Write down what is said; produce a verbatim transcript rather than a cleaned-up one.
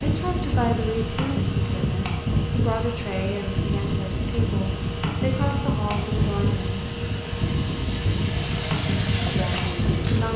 Interrupted by the appearance of the servant, who brought a tray and began to lay the table, they crossed the hall to the drawing room. A brandy, not